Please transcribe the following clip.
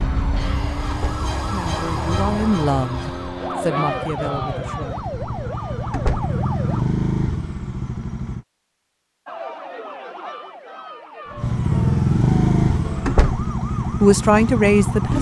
"You are in love," said Machiavelli with a shrug. Who was trying to raise the